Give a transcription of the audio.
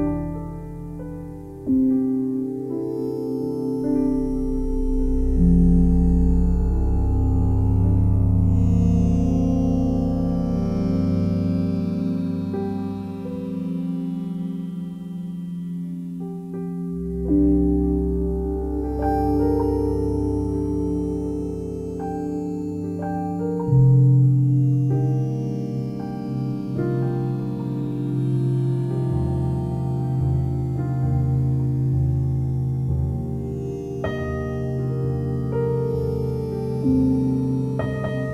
(no speech)